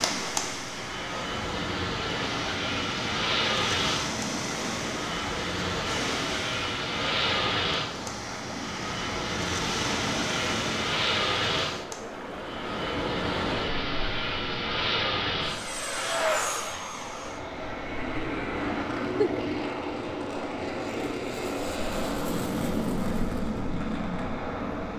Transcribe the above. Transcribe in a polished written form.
(no speech)